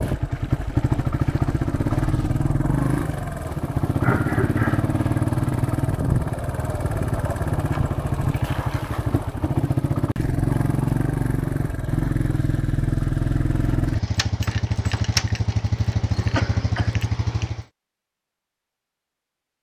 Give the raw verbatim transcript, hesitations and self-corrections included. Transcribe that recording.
(no speech)